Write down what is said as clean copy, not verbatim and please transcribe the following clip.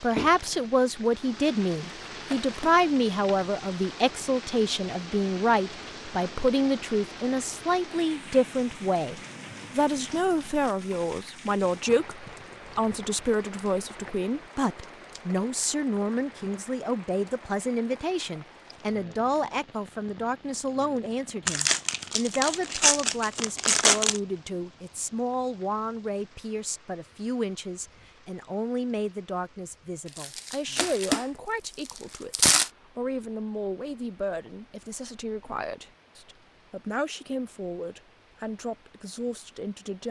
Perhaps it was what he did mean. He deprived me, however, of the exultation of being right by putting the truth in a slightly different way. "That is no affair of yours, my Lord Duke," answered the spirited voice of the Queen. But no Sir Norman Kingsley obeyed the pleasant invitation, and a dull echo from the darkness alone answered him. In the velvet pall of blackness before alluded to, its small wan ray pierced but a few inches and only made the darkness visible. "I assure you I am quite equal to it, or even a more weighty burden if necessity required." But now she came forward and dropped exhausted into the